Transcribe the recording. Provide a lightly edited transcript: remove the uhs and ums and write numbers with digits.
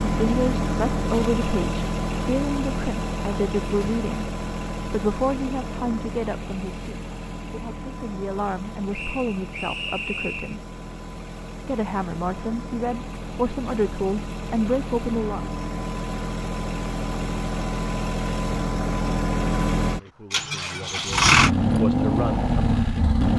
Fingers swept over the page, feeling the print as if it were reading. But before he had time to get up from his seat, it had taken the alarm and was pulling itself up the curtain. "Get a hammer, Martin," he read, "or some other tool, and break open the lock." The only foolish thing you ever did was to run.